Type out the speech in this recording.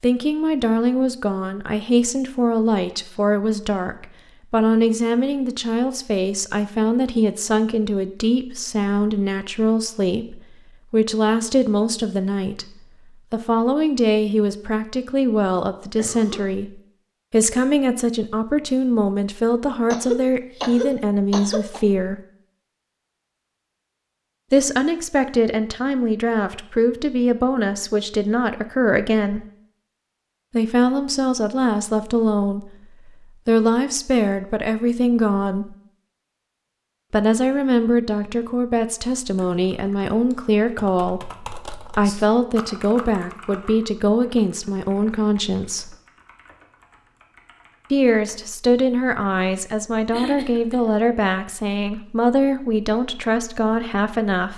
Thinking my darling was gone, I hastened for a light, for it was dark, but on examining the child's face, I found that he had sunk into a deep, sound, natural sleep, which lasted most of the night. The following day he was practically well of the dysentery. His coming at such an opportune moment filled the hearts of their heathen enemies with fear. This unexpected and timely draught proved to be a bonus which did not occur again. They found themselves at last left alone, their lives spared, but everything gone. But as I remembered Dr. Corbet's testimony and my own clear call, I felt that to go back would be to go against my own conscience. Tears stood in her eyes as my daughter gave the letter back, saying, "Mother, we don't trust God half enough.